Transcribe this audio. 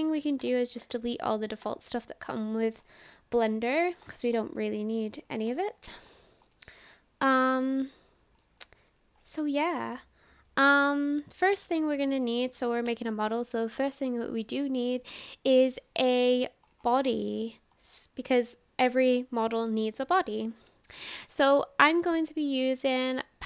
thing we can do is just delete all the default stuff that come with Blender because we don't really need any of it. So yeah, first thing we're gonna need, so we're making a model, so first thing that we do need is a body, because every model needs a body. So I'm going to be using